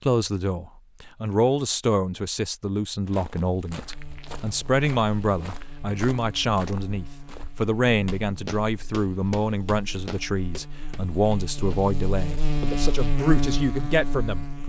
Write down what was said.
closed the door, and rolled a stone to assist the loosened lock in holding it, and spreading my umbrella, I drew my charge underneath, for the rain began to drive through the moaning branches of the trees, and warned us to avoid delay. "But they're such a brute as you could get from them,"